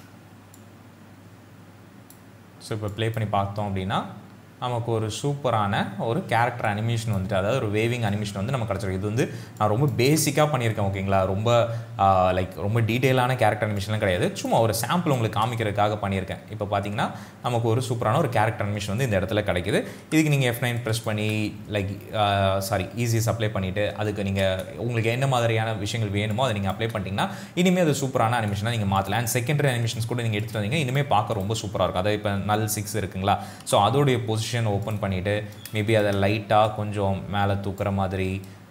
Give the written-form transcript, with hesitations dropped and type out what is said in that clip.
So இப்போ play பண்ணி பார்த்தோம் அப்படின்னா நமக்கு ஒரு சூப்பரான ஒரு கேரக்டர் அனிமேஷன் வந்துட்டு, அதாவது ஒரு வேவிங் அனிமேஷன் வந்து நமக்கு கிடச்சிருக்கு. இது வந்து நான் ரொம்ப பேசிக்காக பண்ணியிருக்கேன் ஓகேங்களா, ரொம்ப ரொம்ப டீட்டெயிலான கேரக்டர் அனிமேஷன்லாம் கிடையாது, சும்மா ஒரு சாம்பிள் உங்களுக்கு காமிக்கிறதுக்காக பண்ணியிருக்கேன். இப்போ பார்த்தீங்கன்னா நமக்கு ஒரு சூப்பரான ஒரு கேரக்டர் அனிமேஷன் வந்து இந்த இடத்துல கிடைக்குது. இதுக்கு நீங்கள் F9 ப்ரெஸ் பண்ணி ஈஸியஸ் அப்ளை பண்ணிவிட்டு அதுக்கு நீங்கள் உங்களுக்கு என்ன மாதிரியான விஷயங்கள் வேணுமோ அதை நீங்கள் அப்ளை பண்ணிட்டீங்கன்னா இனிமேல் அது சூப்பரான அனிமேஷனாக நீங்கள் மாற்றலாம். அண்ட் செகண்டரி அனிமேஷன்ஸ் கூட நீங்கள் எடுத்துகிட்டு வந்தீங்க இனிமேல் பார்க்க ரொம்ப சூப்பராக இருக்கும். அதாவது இப்போ null 6 இருக்குங்களா, ஸோ அதோடைய பொசிஷன் ஓப்பன் பண்ணிவிட்டு மேபி அதை லைட்டாக கொஞ்சம் மேலே தூக்குற மாதிரி